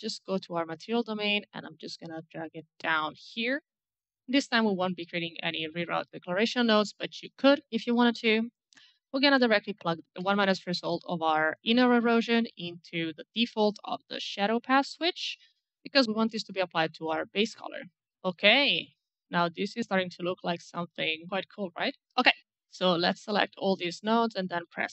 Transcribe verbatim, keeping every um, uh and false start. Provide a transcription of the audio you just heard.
just go to our material domain and I'm just going to drag it down here. This time we won't be creating any reroute declaration nodes, but you could if you wanted to. We're going to directly plug the one minus result of our inner erosion into the default of the shadow path switch because we want this to be applied to our base color. Okay, now this is starting to look like something quite cool, right? Okay, so let's select all these nodes and then press